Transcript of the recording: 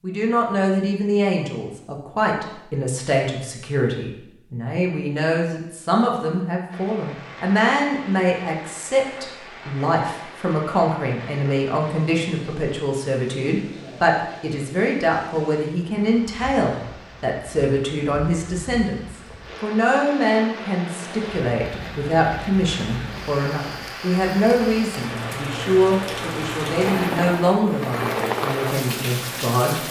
We do not know that even the angels are quite in a state of security. Nay, we know that some of them have fallen. A man may accept life from a conquering enemy on condition of perpetual servitude, but it is very doubtful whether he can entail that servitude on his descendants. For no man can stipulate without permission for another. We have no reason to be sure that we shall then be no longer mindful of the enemy of God,